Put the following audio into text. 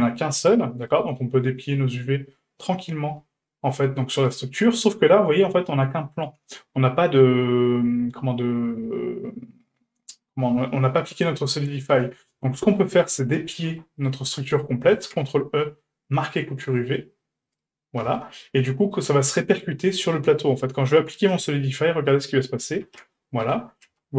On n'a qu'un seul, d'accord? Donc on peut déplier nos UV tranquillement, en fait, donc sur la structure, sauf que là, vous voyez, en fait, on n'a qu'un plan. On n'a pas on n'a pas appliqué notre Solidify. Donc ce qu'on peut faire, c'est déplier notre structure complète, CTRL-E, marquer couture UV, voilà, et du coup, que ça va se répercuter sur le plateau, en fait. Quand je vais appliquer mon Solidify, regardez ce qui va se passer, voilà.